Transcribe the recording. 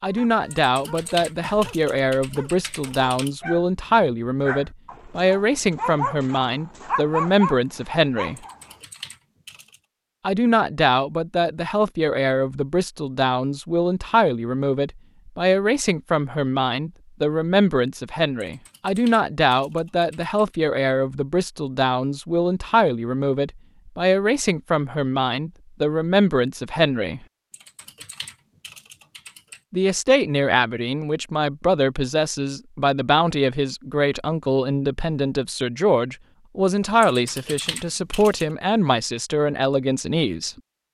I do not doubt but that the healthier air of the Bristol Downs will entirely remove it, by erasing from her mind the remembrance of Henry. I do not doubt but that the healthier air of the Bristol Downs will entirely remove it, by erasing from her mind the remembrance of Henry. I do not doubt but that the healthier air of the Bristol Downs will entirely remove it, by erasing from her mind the remembrance of Henry. The estate near Aberdeen, which my brother possesses by the bounty of his great-uncle independent of Sir George, was entirely sufficient to support him and my sister in elegance and ease.